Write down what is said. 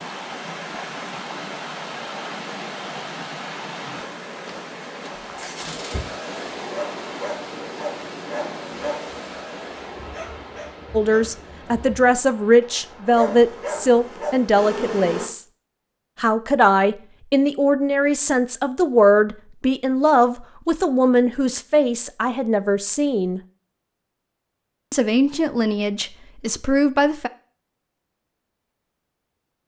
Shoulders at the dress of rich velvet, silk, and delicate lace. How could I, in the ordinary sense of the word, be in love with a woman whose face I had never seen? Of ancient lineage is proved by the fact